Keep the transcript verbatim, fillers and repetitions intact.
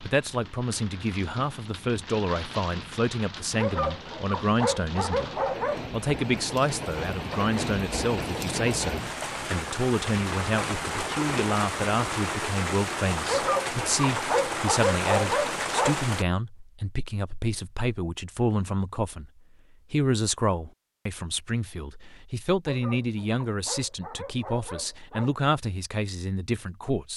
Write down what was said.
But that's like promising to give you half of the first dollar I find floating up the Sangamo on a grindstone, isn't it? I'll take a big slice, though, out of the grindstone itself if you say so. And the tall attorney went out with the peculiar laugh that afterwards became world famous. But see, he suddenly added, stooping down and picking up a piece of paper which had fallen from the coffin. Here is a scroll. From Springfield, he felt that he needed a younger assistant to keep office and look after his cases in the different courts.